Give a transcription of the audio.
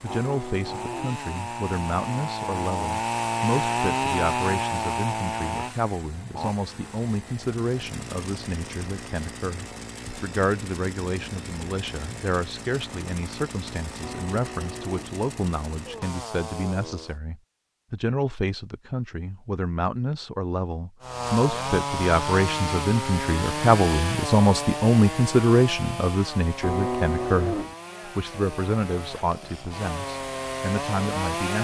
The general face of the country, whether mountainous or level, most fit for the operations of infantry or cavalry, is almost the only consideration of this nature that can occur. With regard to the regulation of the militia, there are scarcely any circumstances in reference to which local knowledge can be said to be necessary. The general face of the country, whether mountainous or level, most fit for the operations of infantry or cavalry, is almost the only consideration of this nature that can occur, which the representatives ought to possess, and the time that might be necessary